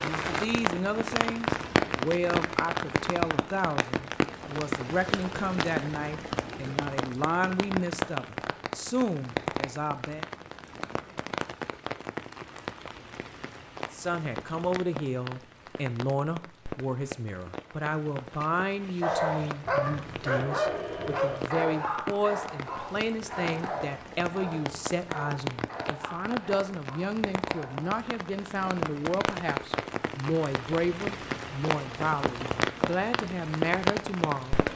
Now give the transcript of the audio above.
After these and other things, whereof I could tell 1,000, was the reckoning come that night, and not a line we missed of it, soon as our sun had come over the hill, and Lorna wore his mirror. But I will bind you to me, you dears, with the very poorest and plainest thing that ever you set eyes on. The final dozen of young men could not have been found in the world, perhaps, nor a braver, nor a viler one. Glad to have married her tomorrow,